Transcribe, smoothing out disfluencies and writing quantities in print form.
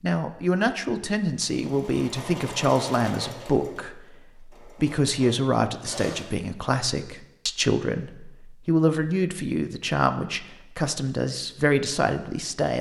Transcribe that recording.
Now, your natural tendency will be to think of Charles Lamb as a book, because he has arrived at the stage of being a classic. Children, he will have renewed for you the charm which custom does very decidedly stay